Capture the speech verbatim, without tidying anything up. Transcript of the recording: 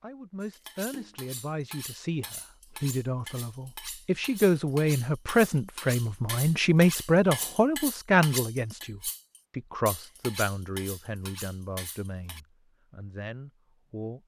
"I would most earnestly advise you to see her," pleaded Arthur Lovell. "If she goes away in her present frame of mind, she may spread a horrible scandal against you." She crossed the boundary of Henry Dunbar's domain, and then walked